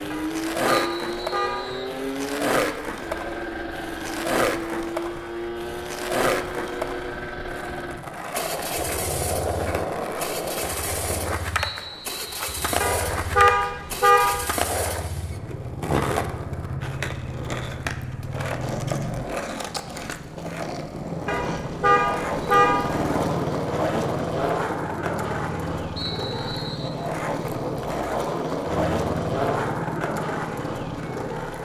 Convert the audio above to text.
(no speech)